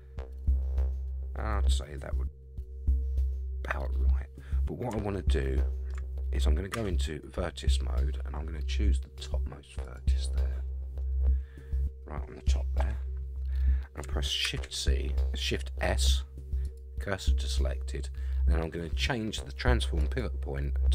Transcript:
I'd say that would about right. But what I want to do is I'm going to go into vertex mode, and I'm going to choose the topmost vertex there, right on the top there, and press Shift S, cursor to selected, and then I'm going to change the transform pivot point